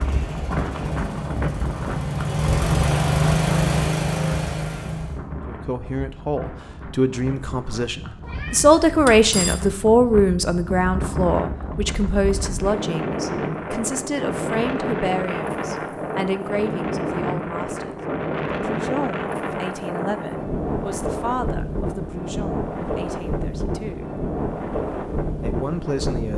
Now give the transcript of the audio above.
A coherent whole, to a dream composition. The sole decoration of the 4 rooms on the ground floor, which composed his lodgings, consisted of framed herbariums and engravings of the old masters. Prigent, 1811, was the father of the Prigent, 1832. In one place in the